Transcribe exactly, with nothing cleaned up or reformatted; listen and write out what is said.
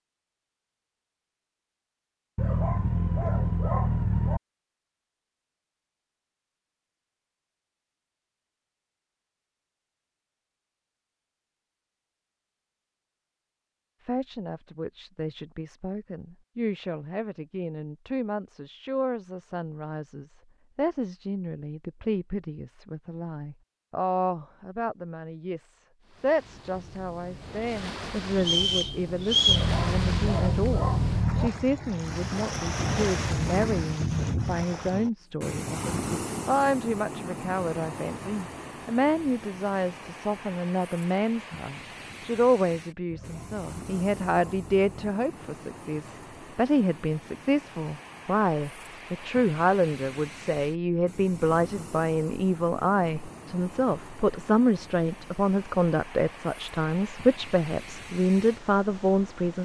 Fashion after which they should be spoken. You shall have it again in two months as sure as the sun rises. That is generally the plea piteous with a lie. Oh, about the money, yes. That's just how I stand. If Lily would ever listen to him again at all, she certainly would not be prepared to marry him by his own story of it. I'm too much of a coward, I fancy. A man who desires to soften another man's heart should always abuse himself. He had hardly dared to hope for success, but he had been successful. Why, a true Highlander would say you had been blighted by an evil eye. Himself put some restraint upon his conduct at such times, which perhaps rendered Father Vaughan's presence